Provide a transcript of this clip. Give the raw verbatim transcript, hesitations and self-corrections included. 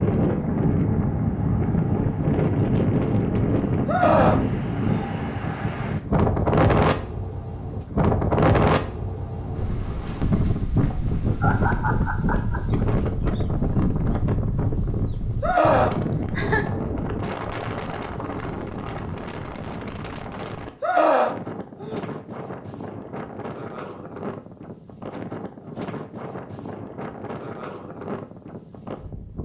(no speech)